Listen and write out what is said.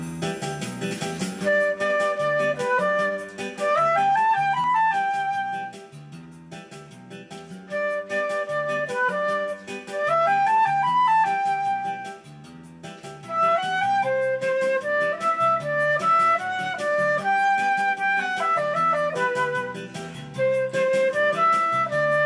(no speech)